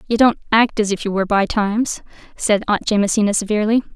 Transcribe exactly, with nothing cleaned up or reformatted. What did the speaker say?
"You don't act as if you were by times," said Aunt Jamesina severely.